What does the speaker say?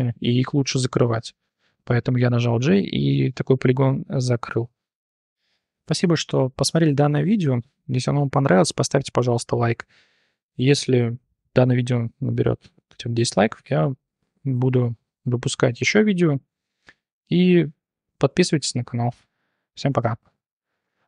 и их лучше закрывать. Поэтому я нажал J и такой полигон закрыл. Спасибо, что посмотрели данное видео. Если оно вам понравилось, поставьте, пожалуйста, лайк. Если данное видео наберет 10 лайков, я буду выпускать еще видео. И подписывайтесь на канал. Всем пока.